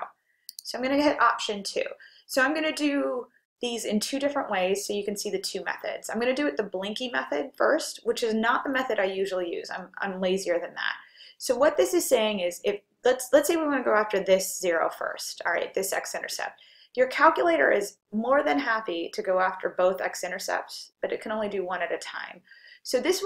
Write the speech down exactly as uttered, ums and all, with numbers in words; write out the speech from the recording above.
So I'm going to hit option two. So I'm going to do these in two different ways so you can see the two methods. I'm going to do it the Blinky method first, which is not the method I usually use. I'm, I'm lazier than that. So what this is saying is, if let's, let's say we want to go after this zero first, all right, this x-intercept. Your calculator is more than happy to go after both x-intercepts, but it can only do one at a time. So this